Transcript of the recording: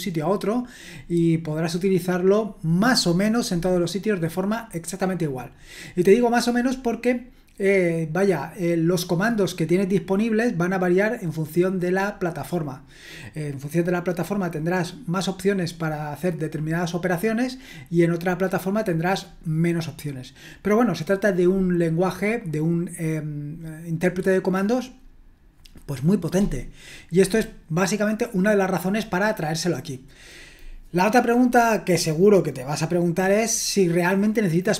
sitio a otro y podrás utilizarlo más o menos en todos los sitios de forma exactamente igual. Y te digo más o menos porque los comandos que tienes disponibles van a variar en función de la plataforma. En función de la plataforma tendrás más opciones para hacer determinadas operaciones y en otra plataforma tendrás menos opciones. Pero bueno, se trata de un lenguaje, de un intérprete de comandos pues muy potente. Y esto es básicamente una de las razones para traérselo aquí. La otra pregunta que seguro que te vas a preguntar es si realmente necesitas